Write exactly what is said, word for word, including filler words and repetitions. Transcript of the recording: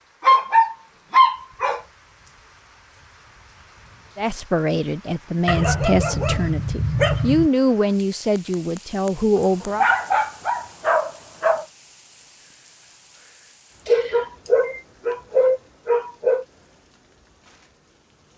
Exasperated at the man's taciturnity. You knew when you said you would tell who O'Brien...